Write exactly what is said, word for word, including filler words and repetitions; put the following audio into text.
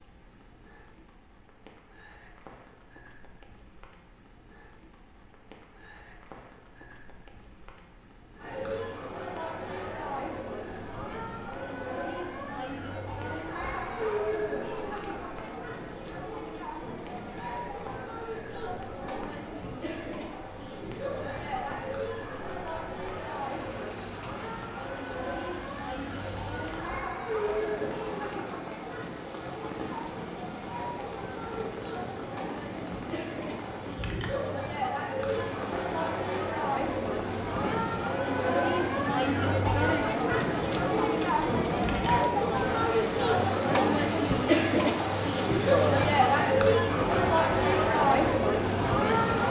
(no speech)